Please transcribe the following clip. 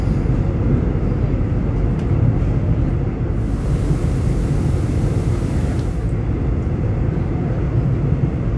(no speech)